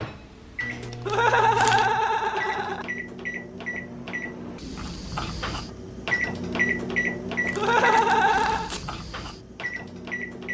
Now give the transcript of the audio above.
(no speech)